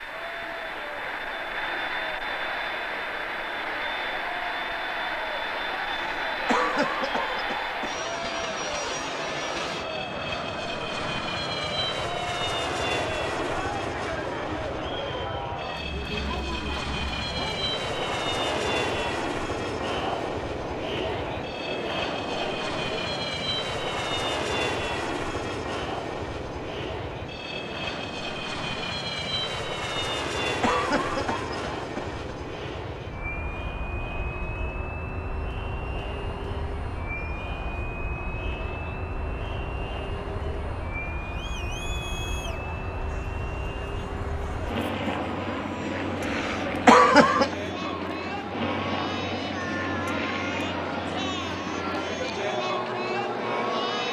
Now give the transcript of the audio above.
(no speech)